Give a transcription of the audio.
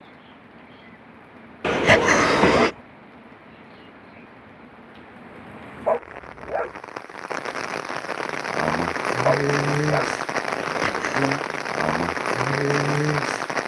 (no speech)